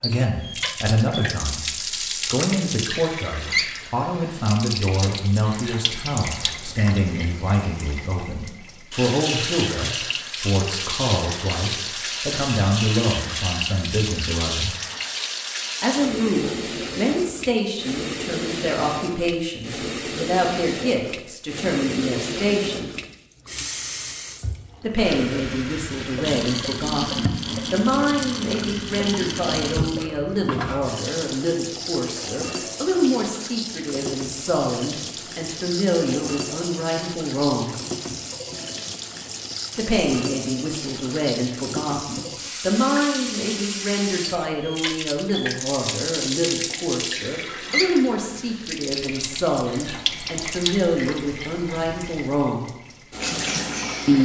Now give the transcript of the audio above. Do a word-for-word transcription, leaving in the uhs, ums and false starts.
Again, and another time. Going into the courtyard, Otto had found the door of Melchior's tower standing invitingly open. For old Hilda, Schwartz Carl's wife, had come down below on some business or other. As a rule, men station determines their occupation, without their gifts determining their station. The pain may be whistled away and forgotten. The mind may be rendered by it only a little harder, a little coarser, a little more secretive and sullen, and familiar with unrightable wrongs. The pain may be whistled away and forgotten. The mind may be rendered by it only a little harder, a little coarser, a little more secretive and sullen, and familiar with unrightable wrongs.